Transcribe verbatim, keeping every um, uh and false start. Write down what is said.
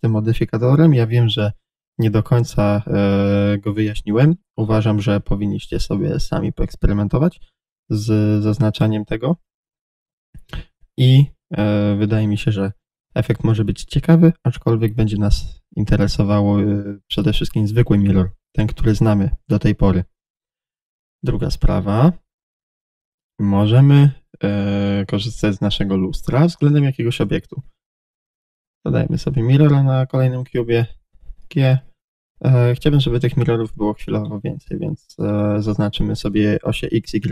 tym modyfikatorem. Ja wiem, że nie do końca go wyjaśniłem. Uważam, że powinniście sobie sami poeksperymentować z zaznaczaniem tego i wydaje mi się, że efekt może być ciekawy, aczkolwiek będzie nas interesowało przede wszystkim zwykły mirror, ten, który znamy do tej pory. Druga sprawa. Możemy korzystać z naszego lustra względem jakiegoś obiektu. Dodajemy sobie mirrora na kolejnym cubie G. Chciałbym, żeby tych mirrorów było chwilowo więcej, więc zaznaczymy sobie osie X, Y,